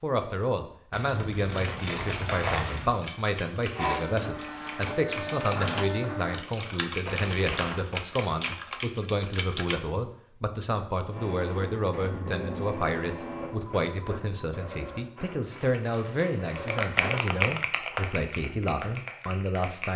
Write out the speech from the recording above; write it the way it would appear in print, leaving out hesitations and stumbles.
For after all, a man who began by stealing 55,000 pounds might end by stealing a vessel, and Fix was not unless really inclined to conclude that the Henrietta under Fox command was not going to Liverpool at all, but to some part of the world where the robber, turned into a pirate, would quietly put himself in safety. Pickles turn out very nice sometimes, you know, replied Katie, laughing. On the last time